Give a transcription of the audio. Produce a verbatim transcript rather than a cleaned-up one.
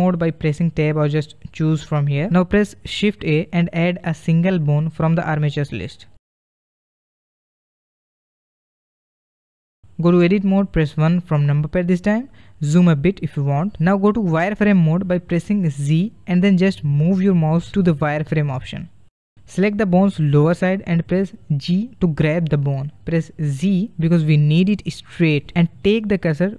mode by pressing tab or just choose from here. Now press shift A and add a single bone from the armatures list. Go to edit mode, press one from number pair this time, zoom a bit if you want. Now go to wireframe mode by pressing Z and then just move your mouse to the wireframe option. Select the bone's lower side and press G to grab the bone. Press Z because we need it straight and take the cursor